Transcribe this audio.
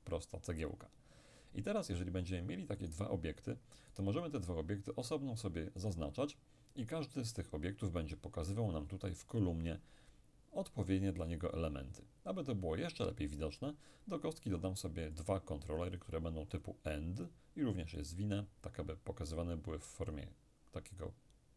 prosta cegiełka. I teraz, jeżeli będziemy mieli takie dwa obiekty, to możemy te dwa obiekty osobno sobie zaznaczać i każdy z tych obiektów będzie pokazywał nam tutaj w kolumnie odpowiednie dla niego elementy. Aby to było jeszcze lepiej widoczne, do kostki dodam sobie dwa kontrolery, które będą typu AND i również je zwinę, tak aby pokazywane były w formie takiego